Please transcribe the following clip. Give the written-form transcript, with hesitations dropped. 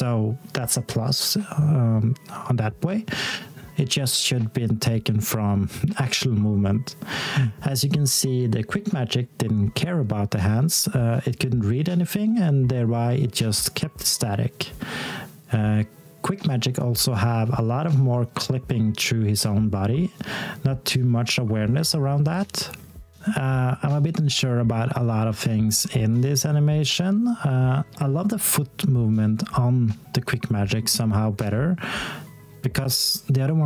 So that's a plus on that way. It just should have been taken from actual movement. As you can see, the quick magic didn't care about the hands. It couldn't read anything, and thereby it just kept static. Quick magic also have a lot of more clipping through his own body. Not too much awareness around that. I'm a bit unsure about a lot of things in this animation. I love the foot movement on the quick magic somehow better, because the other one